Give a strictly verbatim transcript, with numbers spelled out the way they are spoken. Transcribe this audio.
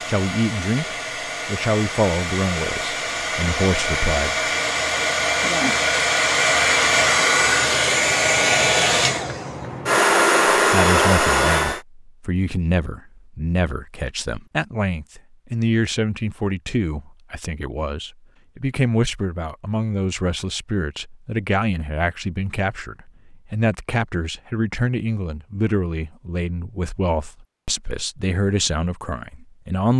Shall we eat and drink, or shall we follow the runaways? And the horse replied, Matters nothing now, for you can never, never catch them. At length, in the year seventeen forty-two, I think it was, it became whispered about among those restless spirits that a galleon had actually been captured, and that the captors had returned to England literally laden with wealth. They heard a sound of crying, and on